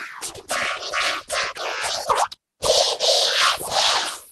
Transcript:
(no speech)